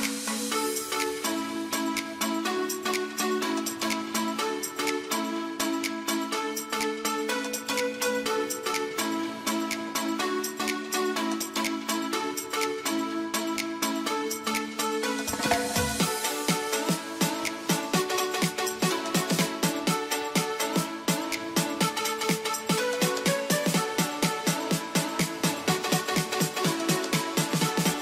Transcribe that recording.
(no speech)